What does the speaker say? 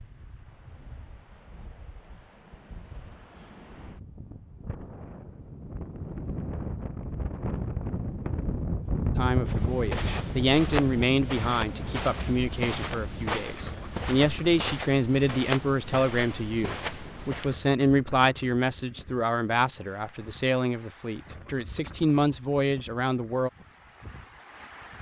Time of the voyage. The Yankton remained behind to keep up communication for a few days. And yesterday she transmitted the Emperor's telegram to you, which was sent in reply to your message through our ambassador after the sailing of the fleet. After its 16 months voyage around the world,